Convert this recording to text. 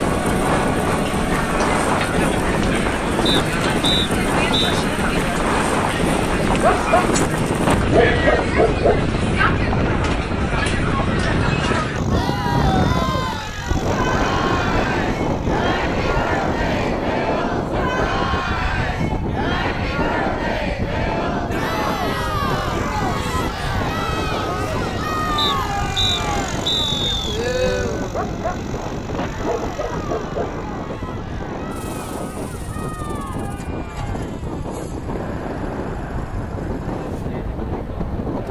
(no speech)